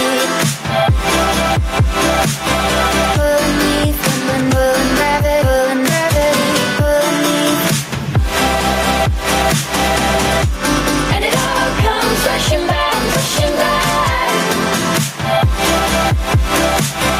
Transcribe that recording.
(no speech)